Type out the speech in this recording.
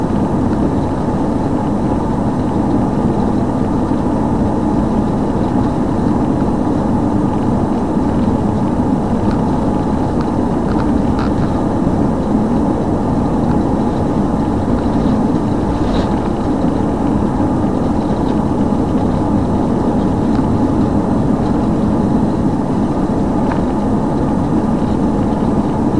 (no speech)